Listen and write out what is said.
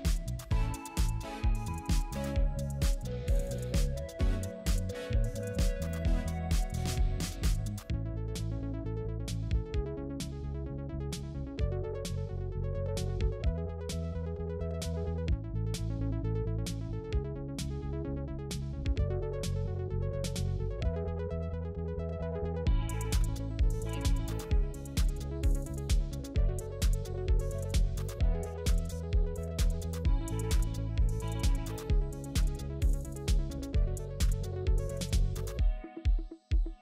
(no speech)